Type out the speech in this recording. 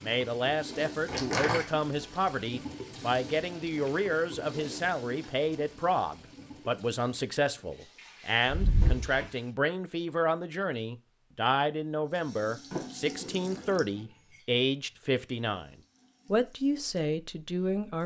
made a last effort to overcome his poverty by getting the arrears of his salary paid at Prague, but was unsuccessful, and, contracting brain fever on the journey, died in November 1630, aged 59. What do you say to doing our